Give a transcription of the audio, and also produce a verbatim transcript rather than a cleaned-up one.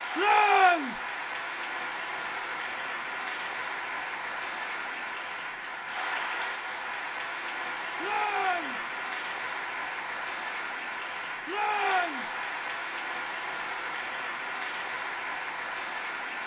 Close! Close! Close!